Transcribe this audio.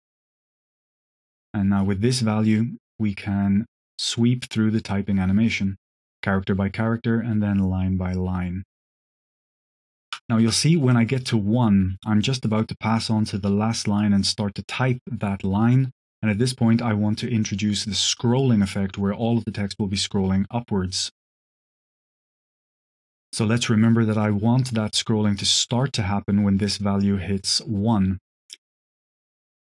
And now with this value, we can sweep through the typing animation, character by character, and then line by line. Now you'll see when I get to 1, I'm just about to pass on to the last line and start to type that line. And at this point, I want to introduce the scrolling effect where all of the text will be scrolling upwards. So let's remember that I want that scrolling to start to happen when this value hits 1.